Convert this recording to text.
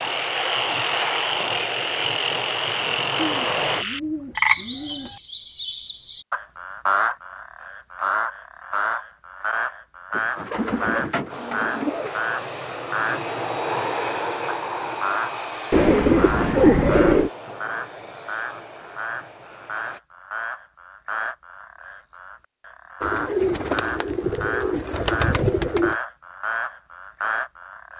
(no speech)